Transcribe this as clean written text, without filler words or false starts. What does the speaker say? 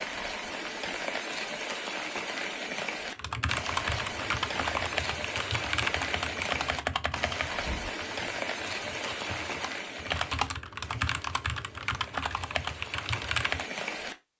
(no speech)